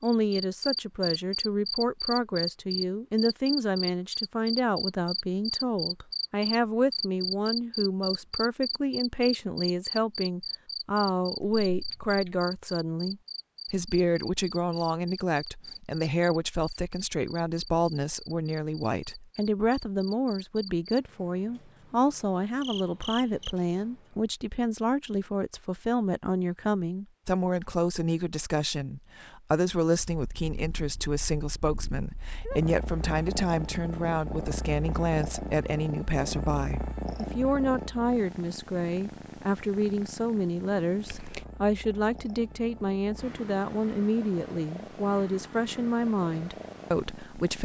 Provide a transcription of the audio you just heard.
only it is such a pleasure to report progress to you in the things I manage to find out without being told. I have with me one who most perfectly and patiently is helping—" "Ah, wait!" cried Garth suddenly. His beard, which had grown long in neglect, and the hair which fell thick and straight round his baldness, were nearly white. "And a breath of the moors would be good for you. Also, I have a little private plan, which depends largely for its fulfilment on your coming." Some were in close and eager discussion. Others were listening with keen interest to a single spokesman, and yet from time to time turned round with a scanning glance at any new passer-by. "If you are not tired, Miss Grey, after reading so many letters, I should like to dictate my answer to that one immediately, while it is fresh in my mind." Which